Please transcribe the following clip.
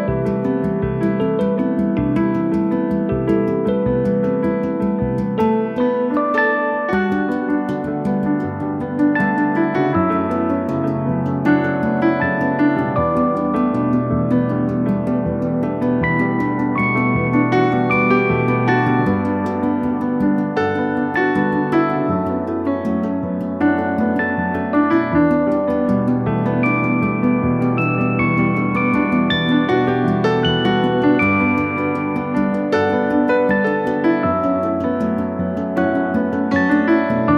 (no speech)